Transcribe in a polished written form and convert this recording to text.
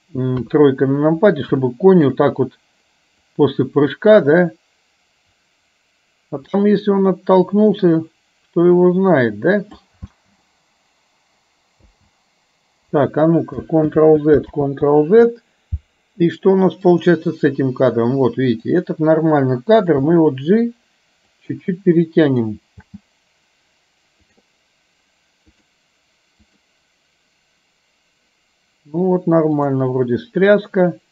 тройка на нампаде, чтобы конь вот так вот после прыжка, да, а там если он оттолкнулся, кто его знает, да? Так, а ну-ка, Ctrl-Z, Ctrl-Z. И что у нас получается с этим кадром? Вот, видите, этот нормальный кадр. Мы вот G чуть-чуть перетянем. Ну вот, нормально, вроде стряска.